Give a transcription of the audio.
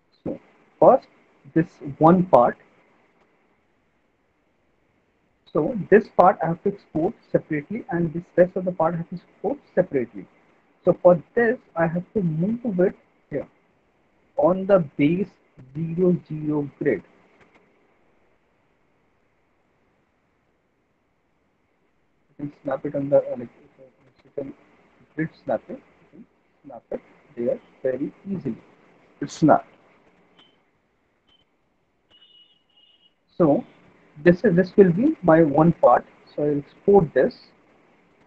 So first, this one part. So this part I have to export separately, and this rest of the part I have to export separately. So for this, I have to move it here on the base 00 grid. You can snap it on the grid snap it. You can snap it there very easily. It's snapped. So this will be my one part. So I'll export this.